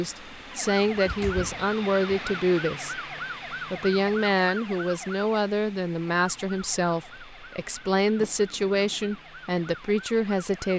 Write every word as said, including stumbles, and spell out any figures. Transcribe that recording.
saying that he was unworthy to do this. But the young man, who was no other than the master himself, explained the situation, and the preacher hesitated